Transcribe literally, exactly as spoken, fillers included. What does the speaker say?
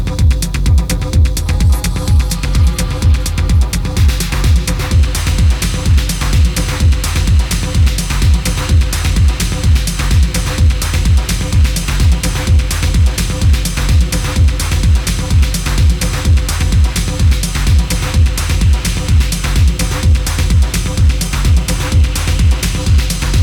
(no speech)